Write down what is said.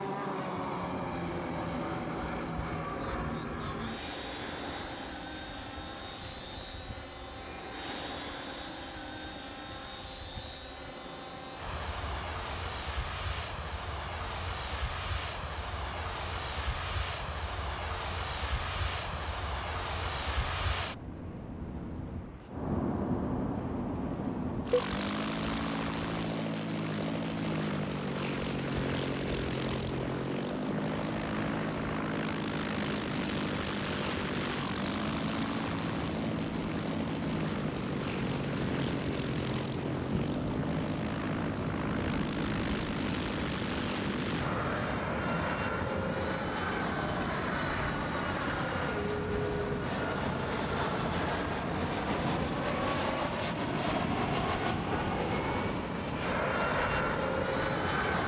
(no speech)